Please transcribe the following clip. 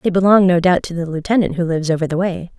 They belong no doubt to the lieutenant who lives over the way.